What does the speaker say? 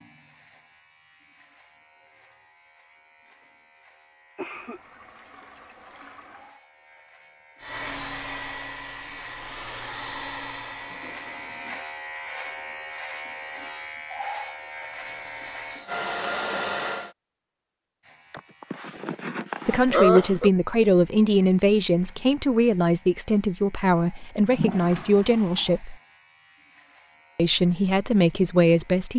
The country which has been the cradle of Indian invasions came to realize the extent of your power and recognized your generalship. He had to make his way as best he